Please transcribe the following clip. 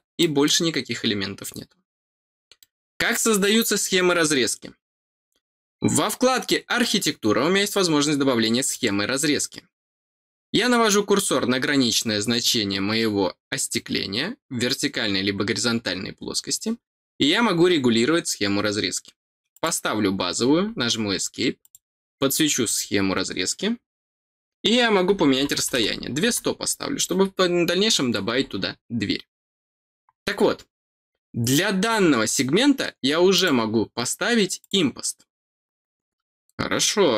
и больше никаких элементов нет. Как создаются схемы разрезки? Во вкладке «Архитектура» у меня есть возможность добавления схемы разрезки. Я навожу курсор на граничное значение моего остекления в вертикальной либо горизонтальной плоскости, и я могу регулировать схему разрезки. Поставлю базовую, нажму Escape, подсвечу схему разрезки, и я могу поменять расстояние. 200 поставлю, чтобы в дальнейшем добавить туда дверь. Так вот, для данного сегмента я уже могу поставить импост. Хорошо.